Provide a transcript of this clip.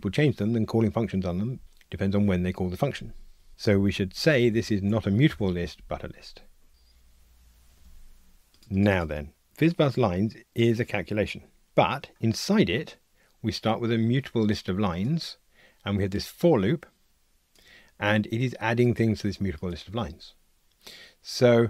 will change them, then calling functions on them depends on when they call the function. So we should say this is not a mutable list, but a list. Now then, FizzBuzzLines is a calculation, but inside it we start with a mutable list of lines, and we have this for loop, and it is adding things to this mutable list of lines. So